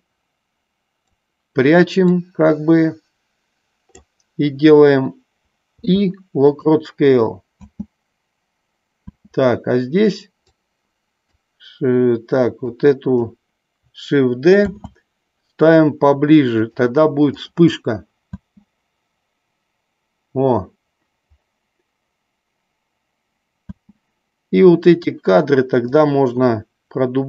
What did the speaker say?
прячем как бы и делаем и Lockroad Scale. Так, а здесь так, вот эту Shift-D ставим поближе, тогда будет вспышка. О. И вот эти кадры тогда можно продублировать.